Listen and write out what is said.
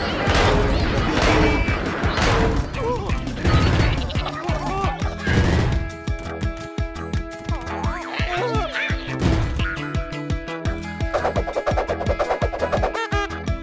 (no speech)